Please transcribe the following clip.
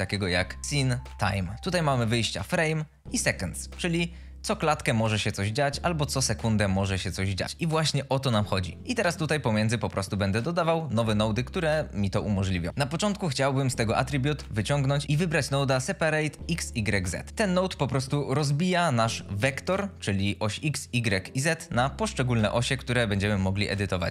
takiego jak scene time. Tutaj mamy wyjścia frame i seconds, czyli co klatkę może się coś dziać, albo co sekundę może się coś dziać. I właśnie o to nam chodzi. I teraz tutaj pomiędzy po prostu będę dodawał nowe nody, które mi to umożliwią. Na początku chciałbym z tego attribute wyciągnąć i wybrać noda separate x, y, z. Ten node po prostu rozbija nasz wektor, czyli oś x, y i z na poszczególne osie, które będziemy mogli edytować.